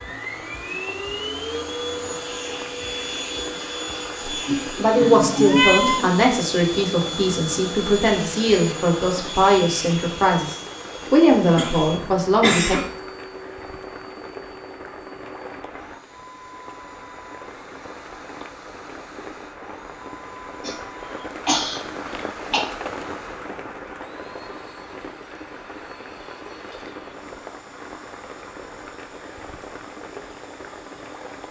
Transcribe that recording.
But it was still thought a necessary piece of decency to pretend zeal for those pious enterprises. William de la Pole was long dependent